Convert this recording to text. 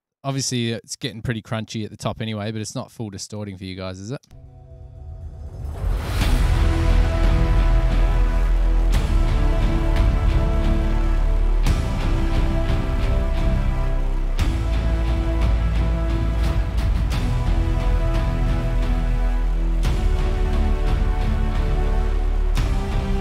Obviously, it's getting pretty crunchy at the top anyway, but it's not full distorting for you guys, is it?